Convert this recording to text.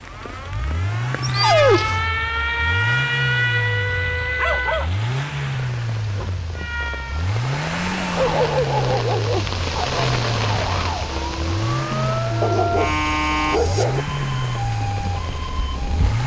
(no speech)